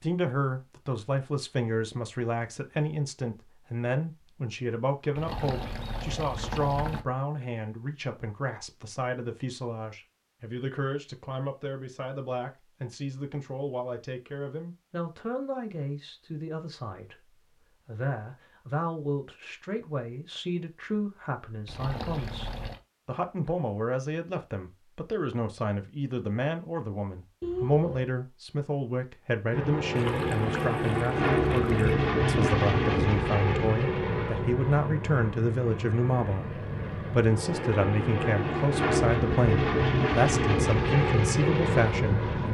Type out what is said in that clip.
It seemed to her that those lifeless fingers must relax at any instant, and then, when she had about given up hope, she saw a strong brown hand reach up and grasp the side of the fuselage. "Have you the courage to climb up there beside the black and seize the control while I take care of him?" "Now turn thy gaze to the other side. There thou wilt straightway see the true happiness I promise." The hut and boma were as they had left them, but there was no sign of either the man or the woman. A moment later, Smith Oldwick had righted the machine and was dropping rapidly toward the earth. This was the black of his newfound toy, that he would not return to the village of Numabo, but insisted on making camp close beside the plane, lest in some inconceivable fashion